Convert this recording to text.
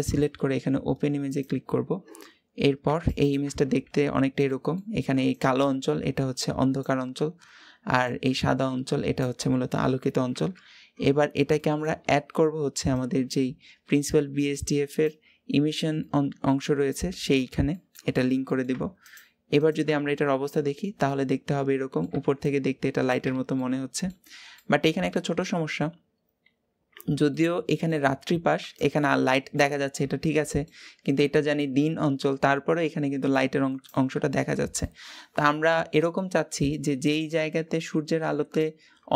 Select করে এখানে open ইমেজে click করব। এরপর এই ইমেজটা দেখতে অনেকটা এরকম। এখানে এই কালো অঞ্চল এটা হচ্ছে অন্ধকার অঞ্চল, আর এই সাদা অঞ্চল এটা হচ্ছে মূলত আলোকিত অঞ্চল। এবার এটাকে আমরা অ্যাড করব হচ্ছে আমাদের যেই প্রিন্সিপাল BSDF এর ইমিশন অংশ রয়েছে সেইখানে এটা লিঙ্ক করে দিব। এবার যদি আমরা এটার অবস্থা দেখি তাহলে দেখতে হবে এরকম, উপর থেকে দেখতে এটা লাইটের মতো মনে হচ্ছে। বাট এখানে একটা ছোট সমস্যা, যদিও এখানে রাত্রি পাশ, এখানে আর লাইট দেখা যাচ্ছে, এটা ঠিক আছে, কিন্তু এটা জানি দিন অঞ্চল, তারপরে এখানে কিন্তু লাইটের অংশটা দেখা যাচ্ছে। তা আমরা এরকম চাচ্ছি যে যেই জায়গাতে সূর্যের আলোতে